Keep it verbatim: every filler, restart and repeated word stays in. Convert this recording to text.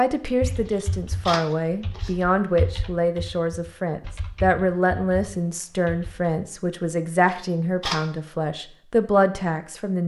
Tried to pierce the distance far away, beyond which lay the shores of France, that relentless and stern France which was exacting her pound of flesh, the blood tax from the